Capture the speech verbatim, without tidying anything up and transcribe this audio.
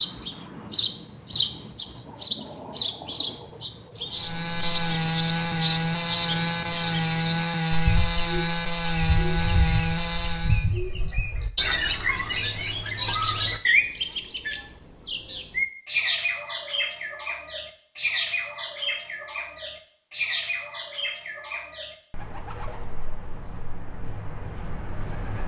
(no speech)